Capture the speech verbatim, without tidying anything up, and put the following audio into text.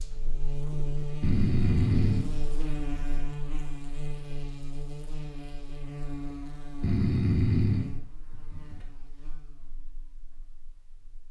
(no speech)